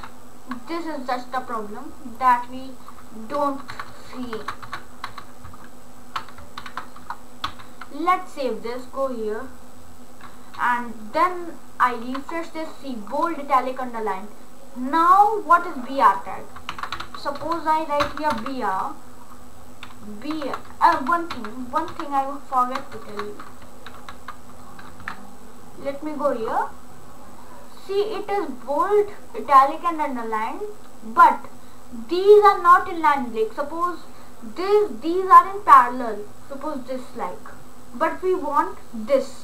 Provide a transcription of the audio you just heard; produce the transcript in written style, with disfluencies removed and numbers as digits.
This is just a problem that we don't see. Let's save this, go here, and then I refresh this, see bold, italic, underlined. Now what is BR tag? Suppose I write here BR. One thing I forget to tell you. Let me go here. See, it is bold, italic and underlined, but these are not in line break. Suppose these are in parallel. Suppose this like, but we want this.